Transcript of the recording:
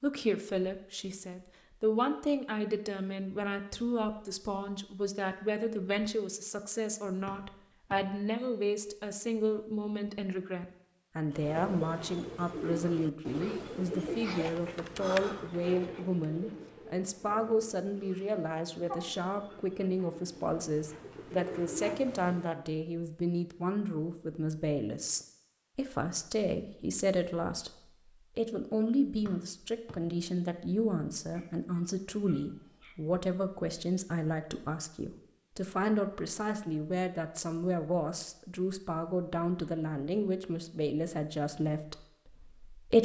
"Look here, Philip," she said, "the one thing I determined when I threw up the sponge was that whether the venture was a success or not, I'd never waste a single moment in regret." And there, marching up resolutely, was the figure of a tall, veiled woman, and Spargo suddenly realized with a sharp quickening of his pulses that for the second time that day he was beneath one roof with Miss Bayliss. "If I stay," he said at last, "it will only be on the strict condition that you answer, and answer truly, whatever questions I like to ask you." To find out precisely where that somewhere was drew Spargo down to the landing which Miss Bayliss had just left.